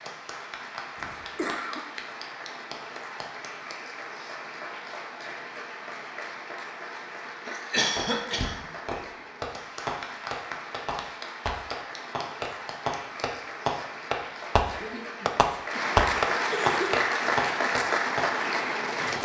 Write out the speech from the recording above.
(no speech)